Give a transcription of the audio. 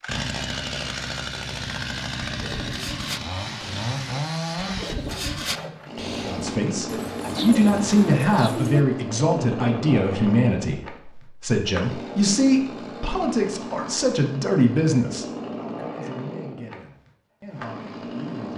Sphinx, you do not seem to have a very exalted idea of humanity, said Joe. You see, politics are such a dirty business.